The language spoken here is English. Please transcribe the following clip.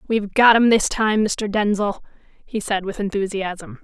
"We've got him this time, Mr. Denzel," he said with enthusiasm.